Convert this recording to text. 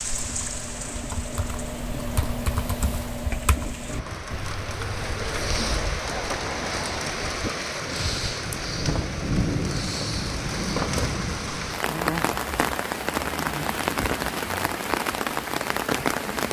(no speech)